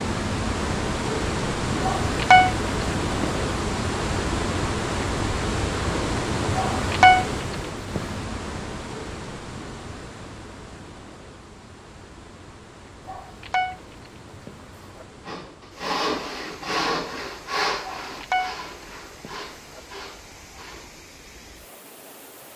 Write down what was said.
(no speech)